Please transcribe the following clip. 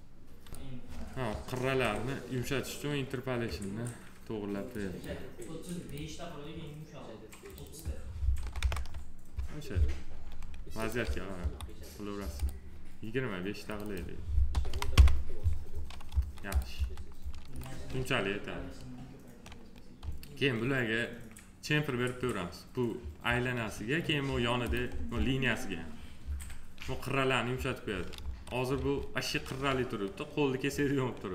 qirralarni yumshatish uchun interpolationni to'g'rilab beryapti. 35 ta qilib yumshadi. 30 ta. O'sha vaziyatga qilaverasiz. 25 ta qilaylik. Yaxshi. Shunchalik yetadi. Keyin bularga chamfer berib ko'ramiz. Bu aylanasiga, keyin bu yonida bu liniyasiga. Bu qirralarni yumshatib beradi. Hozir bu ashi qirrali turibdi, qo'lni kesadigan turibdi.